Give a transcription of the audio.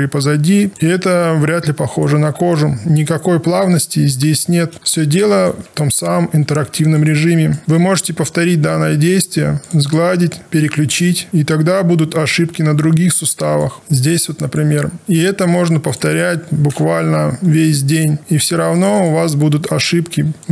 и позади. И это вряд ли похоже на кожу. Никакой плавности здесь нет. Все дело в том самом интерактивном режиме. Вы можете повторить данное действие, сгладить, переключить, и тогда будут ошибки на других суставах. Здесь вот, например. И это можно повторять буквально весь день. И все равно у вас будут ошибки.